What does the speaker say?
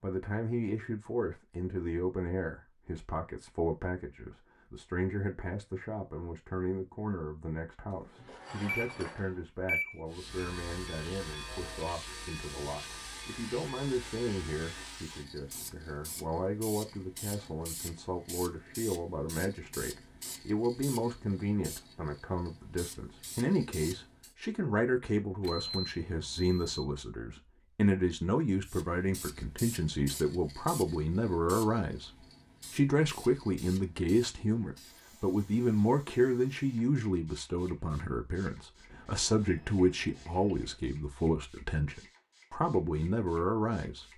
By the time he issued forth into the open air, his pockets full of packages, the stranger had passed the shop and was turning the corner of the next house. The detective turned his back while the fair man got in and pushed off into the lot. "If you don't mind us staying here," he suggested to her, "while I go up to the castle and consult Lord Ashiel about a magistrate. It will be most convenient on account of the distance. In any case, she can write her cable to us when she has seen the solicitors, and it is no use providing for contingencies that will probably never arise." She dressed quickly in the gayest humor, but with even more care than she usually bestowed upon her appearance, a subject to which she always gave the fullest attention. Probably never arise.